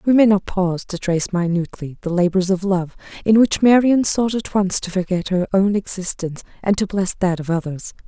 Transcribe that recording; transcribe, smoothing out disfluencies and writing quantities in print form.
We may not pause to trace minutely the labors of love in which Marion sought at once to forget her own existence and to bless that of others.